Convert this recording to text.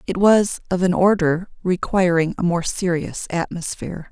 It was of an order requiring a more serious atmosphere.